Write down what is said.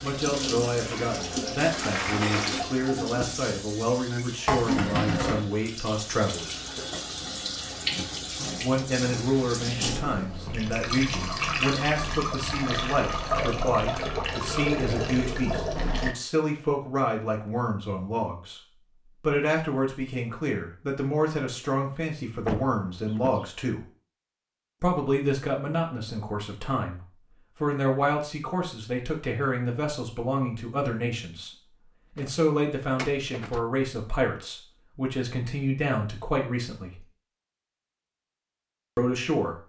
Much else, though, I forgot. That fact remains as clear as the last sight of a well-remembered shore in the line of some wave-tossed travelers. One eminent ruler of ancient times in that region, when asked what the sea was like, replied, "The sea is a huge beast, which silly folk ride like worms on logs." But it afterwards became clear that the Moors had a strong fancy for the worms and logs too. Probably this got monotonous in course of time, for in their wild sea courses they took to harrying the vessels belonging to other nations, and so laid the foundation for a race of pirates, which has continued down to quite recently. Rowed ashore,